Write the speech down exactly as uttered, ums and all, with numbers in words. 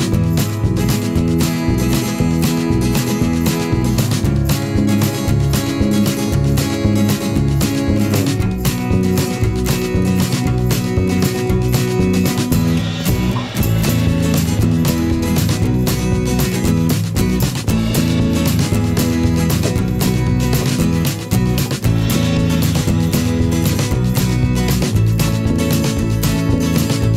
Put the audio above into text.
(no speech)